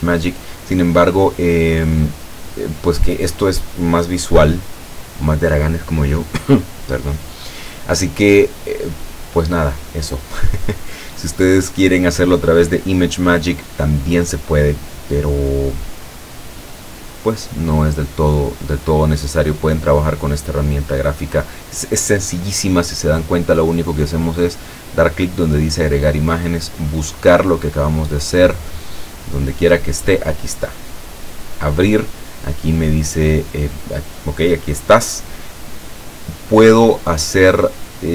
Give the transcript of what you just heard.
Magic. Sin embargo, pues que esto es más visual, más de haraganes como yo. Perdón. Así que pues nada, eso. Si ustedes quieren hacerlo a través de ImageMagick también se puede, pero pues no es del todo necesario. Pueden trabajar con esta herramienta gráfica, es sencillísima. Si se dan cuenta, lo único que hacemos es dar clic donde dice agregar imágenes, buscar lo que acabamos de hacer, donde quiera que esté, aquí está, abrir, aquí me dice ok, aquí estás. Puedo hacer